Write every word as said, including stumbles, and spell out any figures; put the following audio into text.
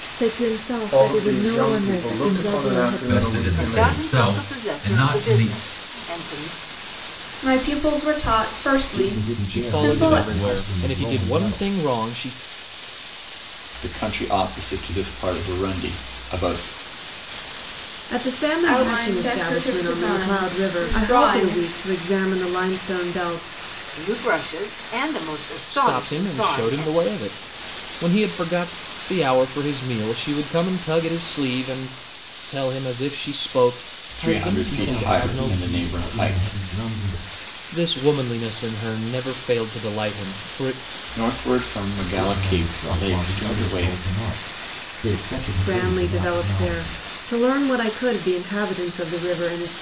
said to himself All that there was no one that in Dublin had invested in the state itself and not in the... My pupils were taught, firstly, simple... And if you did one thing wrong, she... The country opposite to this part of Burundi, about... At the Salmon hatching establishment on the McLeod River, I halted a week to examine the limestone belt. New brushes and the most astonishing Stopped him and showed him the way of it. When he had forgot the hour for his meal, she would come and tug at his sleeve and tell him as if she spoke, three hundred feet higher no than the neighboring heights. This womanliness in her never failed to delight him, for it... Northward from Magala Cape, the lake stretched away. Grandly developed there. To learn what I could of the inhabitants of the river and its